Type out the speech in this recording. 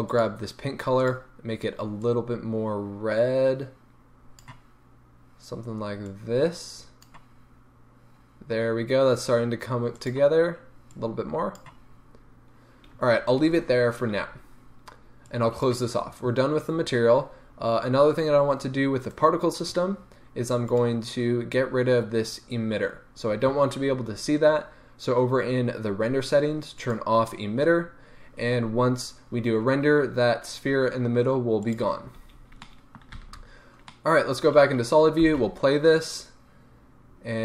I'll grab this pink color, make it a little bit more red, something like this. There we go, that's starting to come together a little bit more. Alright, I'll leave it there for now, and I'll close this off. We're done with the material. Another thing that I want to do with the particle system is I'm going to get rid of this emitter. So I don't want to be able to see that. So over in the render settings, turn off emitter, and once we do a render, that sphere in the middle will be gone. Alright, let's go back into solid view. We'll play this.